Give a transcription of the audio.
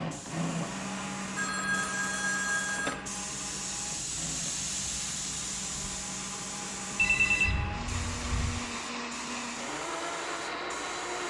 (no speech)